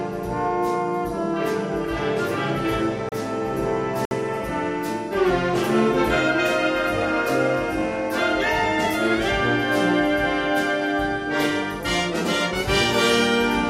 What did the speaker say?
(no speech)